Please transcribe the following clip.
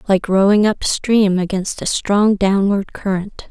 like rowing upstream against a strong downward current.